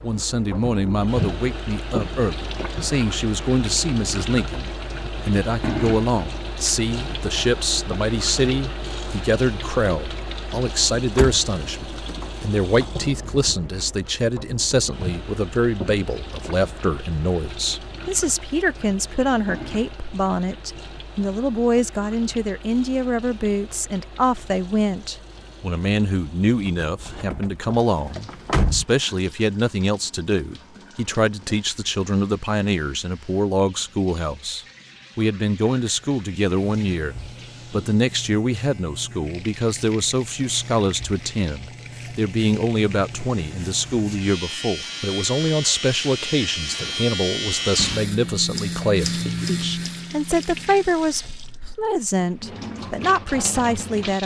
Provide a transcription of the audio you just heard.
One Sunday morning, my mother waked me up early, saying she was going to see Mrs. Lincoln, and that I could go along. See, the ships, the mighty city, the gathered crowd, all excited their astonishment, and their white teeth glistened as they chatted incessantly with a very babel of laughter and noise. Mrs. Peterkins put on her cape bonnet, and the little boys got into their India rubber boots, and off they went. When a man who knew enough happened to come along, especially if he had nothing else to do, he tried to teach the children of the pioneers in a poor log schoolhouse. We had been going to school together one year, but the next year we had no school because there were so few scholars to attend, there being only about 20 in the school the year before. But it was only on special occasions that Hannibal was thus magnificently clad. And said the favor was pleasant, but not precisely that